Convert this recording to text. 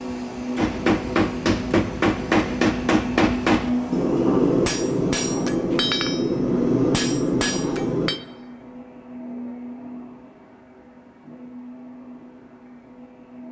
(no speech)